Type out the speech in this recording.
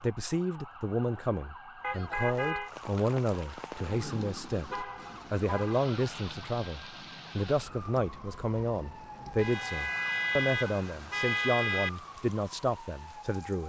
They perceived the woman coming, and called on one another to hasten their step, as they had a long distance to travel, and the dusk of night was coming on. They did so. A method on them, since yon one did not stop them, said the Druid.